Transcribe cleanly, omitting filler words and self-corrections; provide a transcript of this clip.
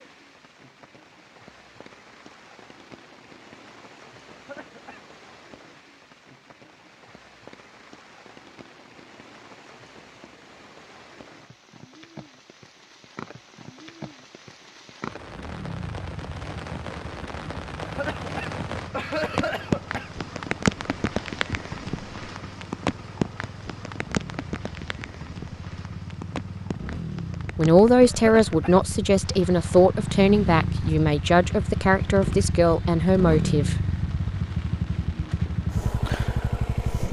When all those terrors would not suggest even a thought of turning back, you may judge of the character of this girl and her motive.